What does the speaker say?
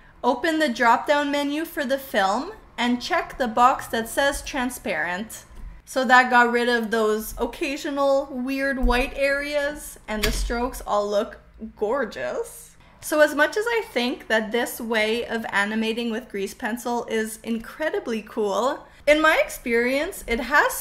Open the drop-down menu for the film and check the box that says transparent. So that got rid of those occasional weird white areas, and the strokes all look gorgeous. So as much as I think that this way of animating with grease pencil is incredibly cool, in my experience, it has